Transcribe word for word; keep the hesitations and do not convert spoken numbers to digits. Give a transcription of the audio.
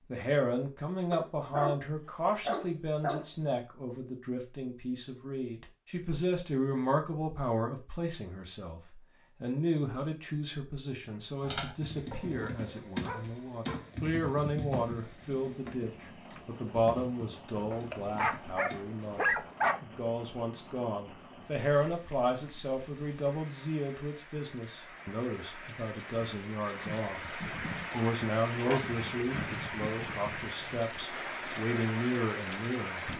The heron, coming up behind her, cautiously bends its neck over the drifting piece of reed. She possessed a remarkable power of placing herself, and knew how to choose her position so as to disappear, as it were, in the water. Clear running water filled the ditch, but the bottom was dull, black, powdery mud. The gulls once gone, the heron applies itself with redoubled zeal to its business. Noticed about a dozen yards off, and was now noiselessly, with slow, cautious steps, wading nearer and nearer.